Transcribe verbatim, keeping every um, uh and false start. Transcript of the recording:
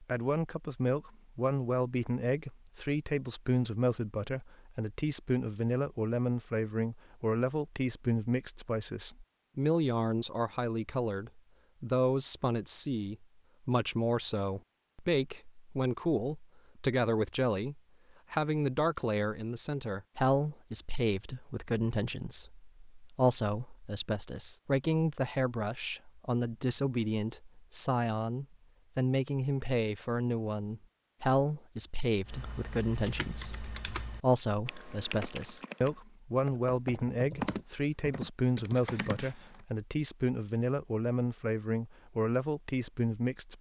Add one cup of milk, one well-beaten egg, three tablespoons of melted butter, and a teaspoon of vanilla or lemon flavoring, or a level teaspoon of mixed spices. Mill yarns are highly colored. Those spun at sea, much more so. Bake, when cool, together with jelly, having the dark layer in the center. Hell is paved with good intentions. Also, asbestos. Breaking the hairbrush on the disobedient scion, then making him pay for a new one. Hell is paved with good intentions. Also, asbestos. Milk, one well-beaten egg, three tablespoons of melted butter, and a teaspoon of vanilla or lemon flavoring, or a level teaspoon of mixed